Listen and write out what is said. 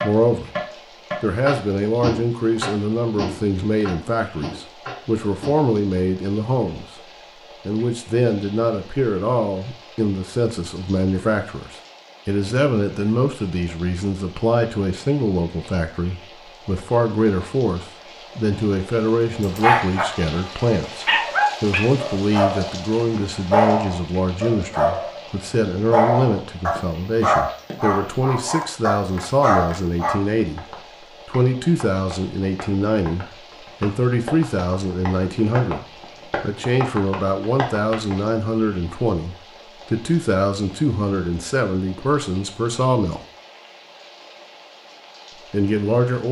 Moreover, there has been a large increase in the number of things made in factories, which were formerly made in the homes, and which then did not appear at all in the census of manufacturers. It is evident that most of these reasons apply to a single local factory with far greater force than to a federation of locally scattered plants. It was once believed that the growing disadvantages of large industry would set an early limit to consolidation. There were 26,000 sawmills in 1880, 22,000 in 1890, and 33,000 in 1900, a change from about 1,920 to 2,270 persons per sawmill. And yet larger